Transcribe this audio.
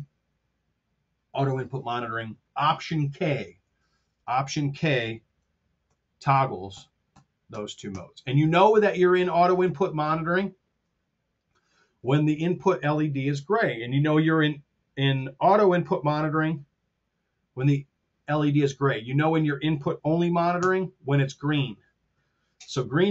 auto input monitoring. Option K toggles those two modes. And you know that you're in auto input monitoring when the input LED is gray. And you know you're in auto input monitoring when the LED is gray. You know in your input only monitoring when it's green. So green